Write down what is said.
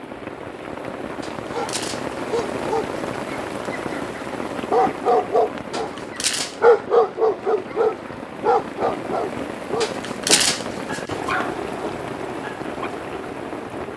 (no speech)